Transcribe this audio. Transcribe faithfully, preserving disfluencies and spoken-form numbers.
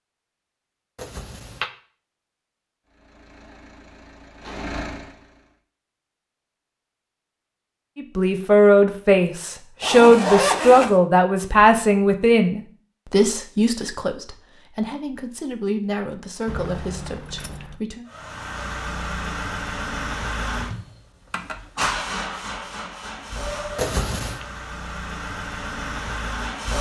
Deeply furrowed face showed the struggle that was passing within. This Eustace closed, and having considerably narrowed the circle of his search, returned.